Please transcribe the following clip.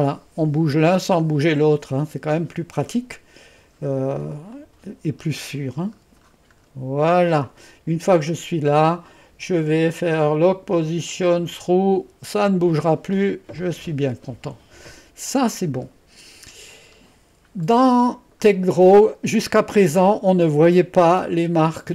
Voilà, on bouge l'un sans bouger l'autre, hein. C'est quand même plus pratique et plus sûr, hein. Voilà, une fois que je suis là, je vais faire lock position through, ça ne bougera plus, je suis bien content. Ça c'est bon. Dans TechDraw, jusqu'à présent, on ne voyait pas les marques